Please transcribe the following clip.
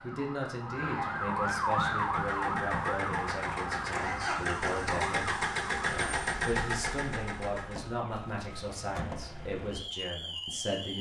He did not indeed make us specially choreographed his entrance exams for the board government. But his stumbling block was not mathematics or science, it was German, said the